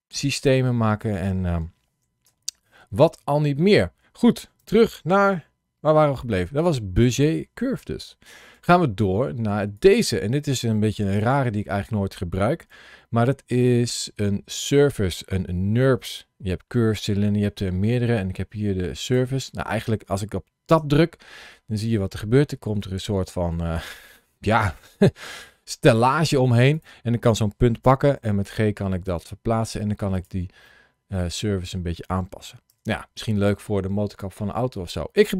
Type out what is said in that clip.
systemen maken en wat al niet meer. Goed, terug naar, waar waren we gebleven? Dat was budget curve dus. Gaan we door naar deze. En dit is een beetje een rare die ik eigenlijk nooit gebruik. Maar dat is een surface, een NURBS. Je hebt curve, cilinder, je hebt er meerdere. En ik heb hier de surface. Nou, eigenlijk als ik op tab druk, dan zie je wat er gebeurt. Er komt er een soort van, stellage omheen. En ik kan zo'n punt pakken. En met G kan ik dat verplaatsen. En dan kan ik die surface een beetje aanpassen. Ja, misschien leuk voor de motorkap van een auto of zo. Ik